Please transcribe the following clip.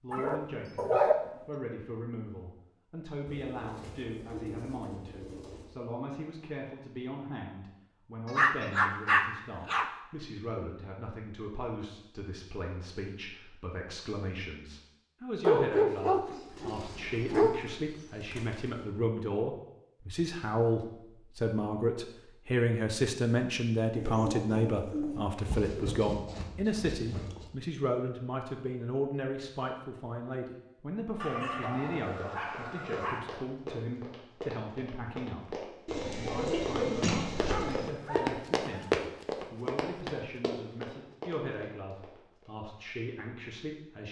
Laura and Jacob were ready for removal, and Toby allowed to do as he had a mind to, so long as he was careful to be on hand when old Ben was ready to start. Mrs. Rowland had nothing to oppose to this plain speech but exclamations. "How is your head, old fellow?" asked she anxiously as she met him at the room door. "Mrs. Howell," said Margaret, hearing her sister mention their departed neighbour after Philip was gone. In a city, Mrs. Rowland might have been an ordinary spiteful fine lady. When the performance was nearly over, Mr. Jacobs called to him to help him packing up. And by the time the last had left with him, the worldly possessions of Mrs. "Your headache, love?" asked she anxiously as